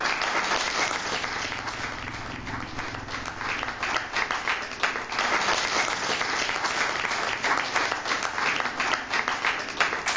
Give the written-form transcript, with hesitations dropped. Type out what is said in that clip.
(no speech)